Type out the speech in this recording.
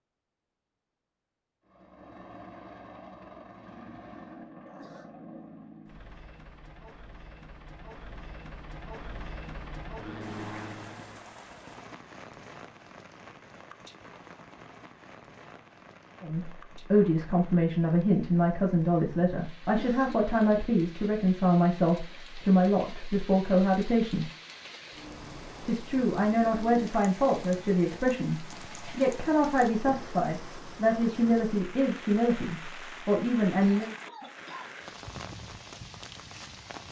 Odious confirmation of a hint in my cousin Dolly's letter. I should have what time I pleased to reconcile myself to my lot before cohabitation. 'Tis true, I know not where to find fault as to the expression, yet cannot I be satisfied that his humility is humility, or even an